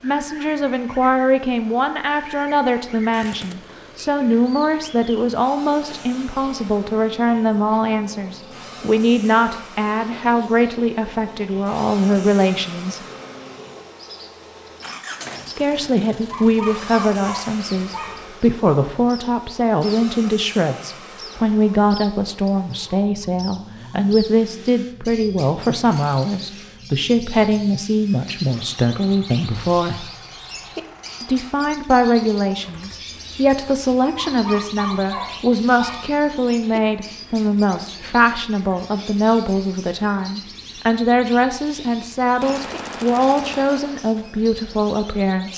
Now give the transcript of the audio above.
Messengers of inquiry came one after another to the mansion, so numerous that it was almost impossible to return them all answers. We need not add how greatly affected were all her relations. Scarcely had we recovered our senses before the foretopsail went into shreds, when we got up a storm staysail, and with this did pretty well for some hours, the ship heading the sea much more steadily than before. Defined by regulations, yet the selection of this number was most carefully made from the most fashionable of the nobles of the time, and their dresses and saddles were all chosen of beautiful appearance.